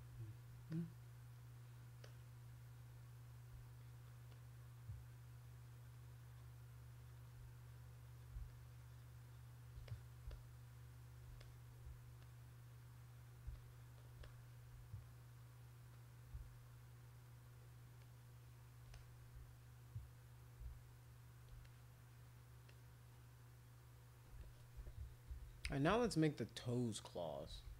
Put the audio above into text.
And now let's make the toes claws.